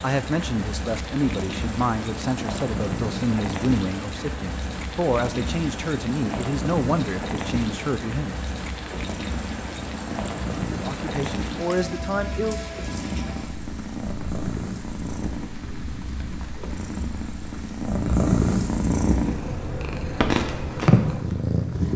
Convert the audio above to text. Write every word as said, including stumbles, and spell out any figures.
I have mentioned this lest anybody should mind what censure said about Dulcinea's winnowing or sifting, for as they changed her to me, it is no wonder if they changed her to him. Your occupation, or is the time ill-placed?